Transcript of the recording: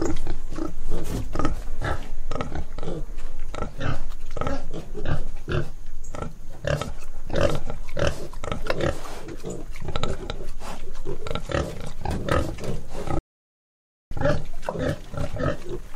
(no speech)